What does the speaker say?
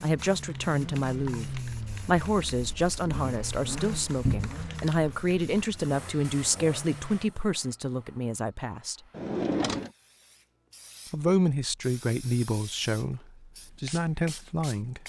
I have just returned to my Louvre. My horses, just unharnessed, are still smoking, and I have created interest enough to induce scarcely 20 persons to look at me as I passed. Of Roman history, great Libor's shown. It is now in 10th flying.